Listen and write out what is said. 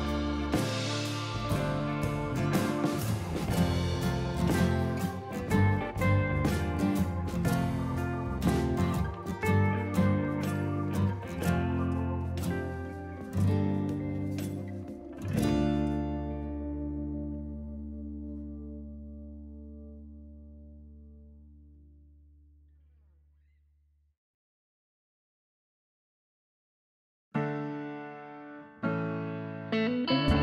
(no speech)